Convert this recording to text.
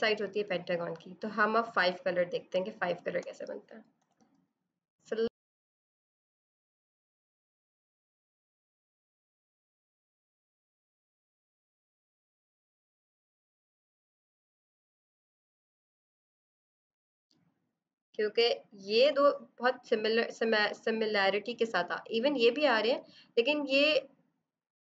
Side होती है pentagon की। तो हम अब 5 कलर देखते हैं कि 5 कलर कैसे बनता है। क्योंकि ये दो बहुत सिमिलैरिटी के साथ इवन ये भी आ रहे हैं, लेकिन ये